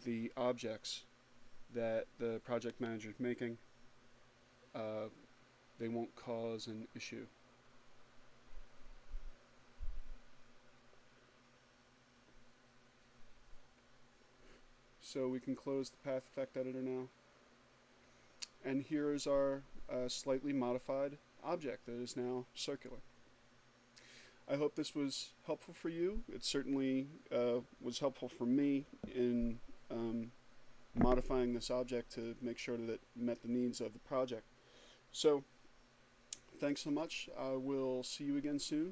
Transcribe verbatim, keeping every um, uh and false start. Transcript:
the objects that the project manager is making, uh, they won't cause an issue. So we can close the Path Effect Editor now. And here's our uh, slightly modified object that is now circular. I hope this was helpful for you. It certainly uh, was helpful for me in um, modifying this object to make sure that it met the needs of the project. So, thanks so much. I will see you again soon.